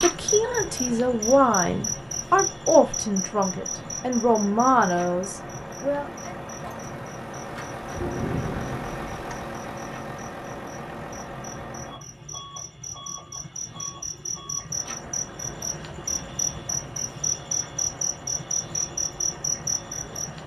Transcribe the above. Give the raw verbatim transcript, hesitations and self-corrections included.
The Chiantis of wine are often drunk, and Romanos, well...